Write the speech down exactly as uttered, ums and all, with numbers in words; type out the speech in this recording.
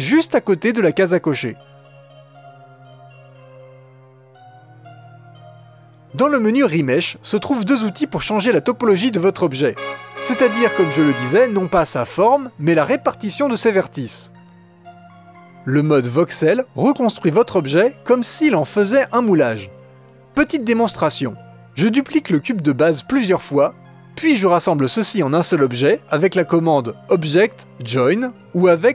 juste à côté de la case à cocher. Dans le menu Remesh se trouvent deux outils pour changer la topologie de votre objet. C'est-à-dire, comme je le disais, non pas sa forme, mais la répartition de ses vertices. Le mode Voxel reconstruit votre objet comme s'il en faisait un moulage. Petite démonstration. Je duplique le cube de base plusieurs fois, puis je rassemble ceci en un seul objet avec la commande Object Join ou avec